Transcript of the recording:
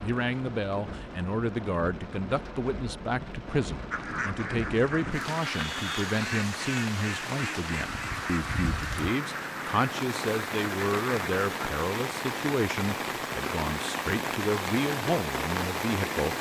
He rang the bell and ordered the guard to conduct the witness back to prison and to take every precaution to prevent him seeing his wife again. The fugitives, conscious as they were of their perilous situation, had gone straight to their real home in the vehicle